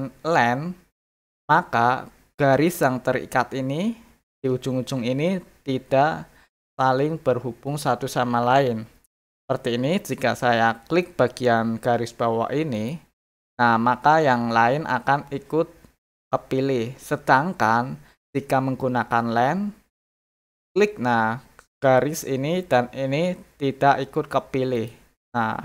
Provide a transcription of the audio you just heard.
len, maka garis yang terikat ini di ujung-ujung ini tidak saling berhubung satu sama lain. Seperti ini, jika saya klik bagian garis bawah ini, nah maka yang lain akan ikut kepilih. Sedangkan jika menggunakan len, klik nah garis ini dan ini tidak ikut kepilih. Nah,